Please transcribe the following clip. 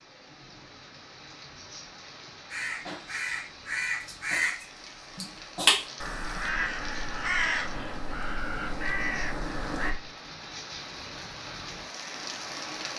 (no speech)